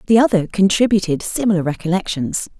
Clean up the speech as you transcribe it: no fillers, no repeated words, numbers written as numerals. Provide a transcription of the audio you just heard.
The other contributed similar recollections.